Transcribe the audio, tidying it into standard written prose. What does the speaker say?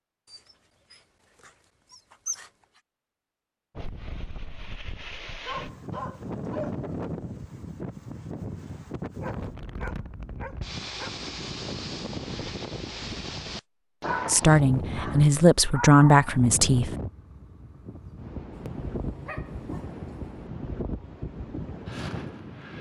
Starting, and his lips were drawn back from his teeth.